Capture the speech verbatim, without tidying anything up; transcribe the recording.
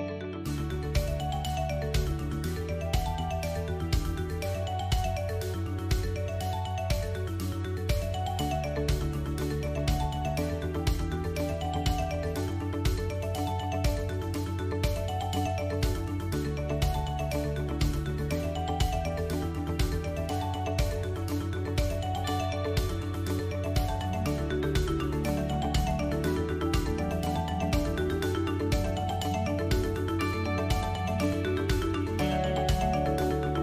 (no speech)